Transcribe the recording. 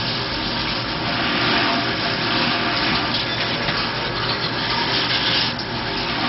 (no speech)